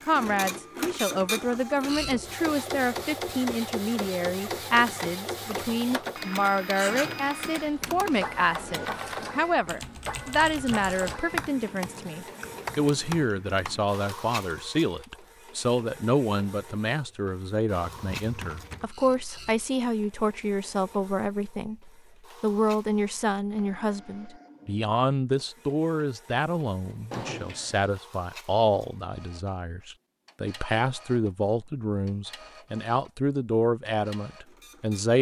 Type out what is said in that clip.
Comrades, we shall overthrow the government as true as there are 15 intermediary acids between margaric acid and formic acid. However, that is a matter of perfect indifference to me. It was here that I saw thy father seal it, so that no one but the master of Zadok may enter. Of course, I see how you torture yourself over everything. The world and your son and your husband. Beyond this door is that alone which shall satisfy all thy desires. They passed through the vaulted rooms and out through the door of adamant, and Zadok